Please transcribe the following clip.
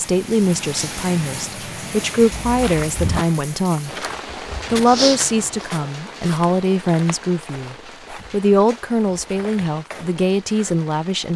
stately mistress of Pinehurst, which grew quieter as the time went on. The lovers ceased to come, and holiday friends grew few. For the old colonel's failing health, the gaieties and lavish